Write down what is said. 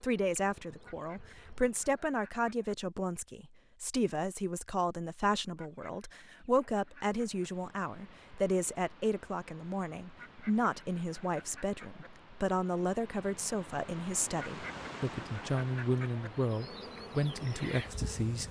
3 days after the quarrel, Prince Stepan Arkadyevich Oblonsky, Steva as he was called in the fashionable world, woke up at his usual hour, that is, at 8 o'clock in the morning, not in his wife's bedroom, but on the leather-covered sofa in his study. Look at the charming women in the world went into ecstasies